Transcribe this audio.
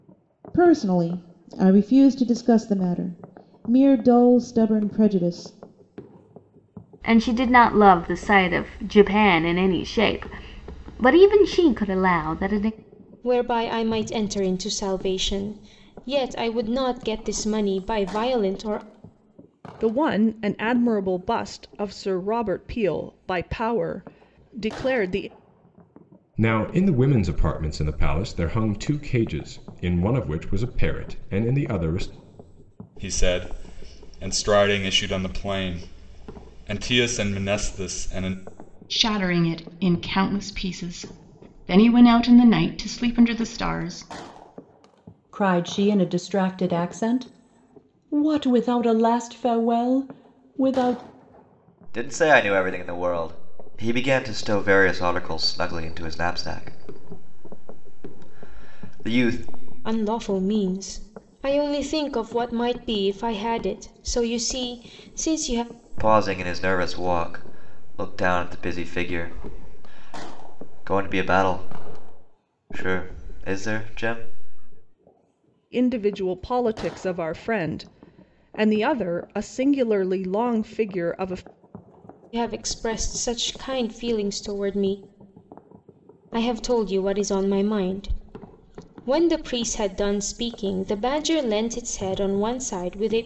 Personally, I refuse to discuss the matter. Mere dull, stubborn prejudice. And she did not love the sight of Japan in any shape, but even she could allow that whereby I might enter into salvation, yet I would not get this money by violent or... The one, an admirable bust of Sir Robert Peel, by power, declared the... Now, in the women's apartments in the palace there hung 2 cages, in one of which was a parrot, and in the other he said, and striding issued on the plain, Antaeus and Mnestheus and shattering it in countless pieces. Then he went out in the night to sleep under the stars. Cried she in a distracted accent. What, without a last farewell? Without... Didn't say I knew everything in the world. He began to stow various articles snugly into his knapsack. The youth... Unlawful means. I only think of what might be if I had it. So you see, since you have... Pausing in his nervous walk, looked down at the busy figure. Going to be a battle. Sure. Is there, Jem? Individual politics of our friend, and the other a singularly long figure of a... You have expressed such kind feelings toward me. I have told you what is on my mind. When the priest had done speaking, the badger leant its head on one side with a...